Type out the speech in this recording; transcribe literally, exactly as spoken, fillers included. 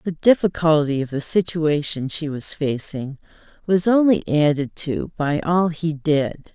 The difficulty of the situation she was facing was only added to by all he did.